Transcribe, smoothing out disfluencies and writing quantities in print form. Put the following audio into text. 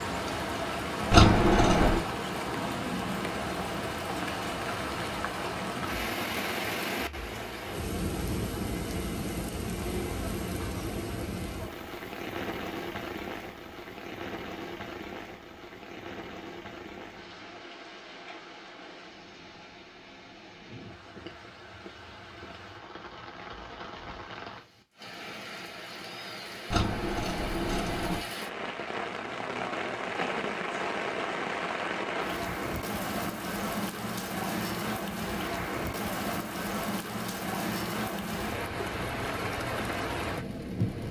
(no speech)